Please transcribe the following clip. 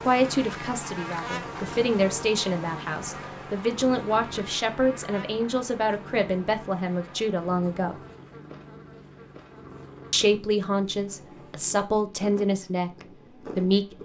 Quietude of custody, rather, befitting their station in that house, the vigilant watch of shepherds and of angels about a crib in Bethlehem of Judah long ago. Shapely haunches, a supple, tendinous neck, the meek